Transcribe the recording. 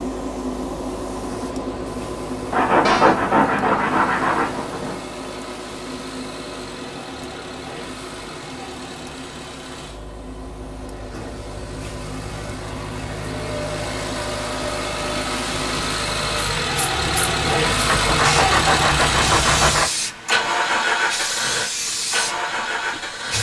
(no speech)